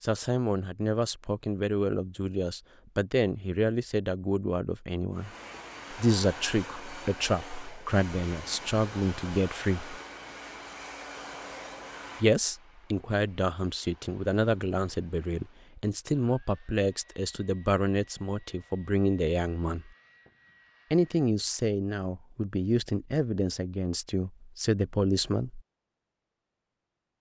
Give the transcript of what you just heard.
Sir Simon had never spoken very well of Julius, but then he rarely said a good word of anyone. "This is a trick, a trap," cried Bernard, struggling to get free. "Yes?" inquired Durham, sitting with another glance at Beryl, and still more perplexed as to the baronet's motive for bringing the young man. "Anything you say now would be used in evidence against you," said the policeman.